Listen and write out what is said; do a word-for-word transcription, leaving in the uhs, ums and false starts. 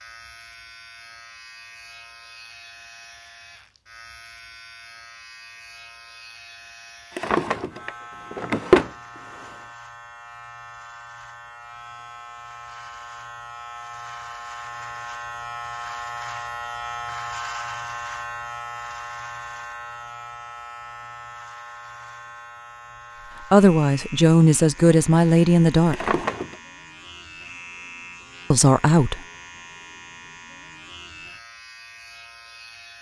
Otherwise, Joan is as good as my lady in the dark. Are out.